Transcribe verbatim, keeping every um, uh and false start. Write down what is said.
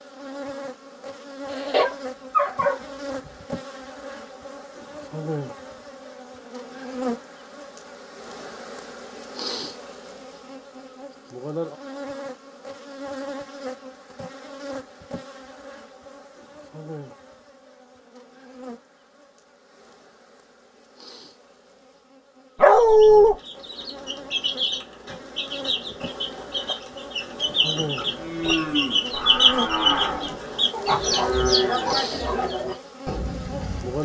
Bu kadar